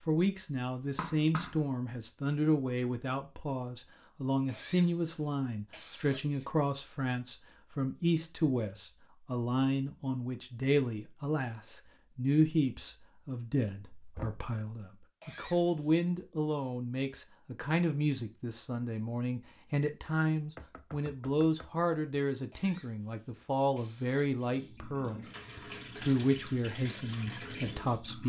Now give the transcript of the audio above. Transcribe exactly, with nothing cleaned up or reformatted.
For weeks now, this same storm has thundered away without pause along a sinuous line stretching across France from east to west, a line on which daily, alas, new heaps of dead are piled up. The cold wind alone makes a kind of music this Sunday morning, and at times, when it blows harder, there is a tinkering like the fall of very light pearl, through which we are hastening at top speed.